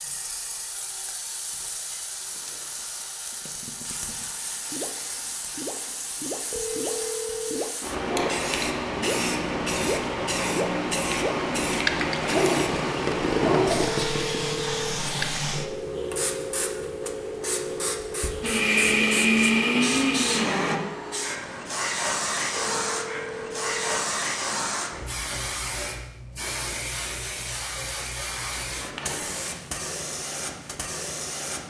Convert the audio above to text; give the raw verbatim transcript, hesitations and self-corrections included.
(no speech)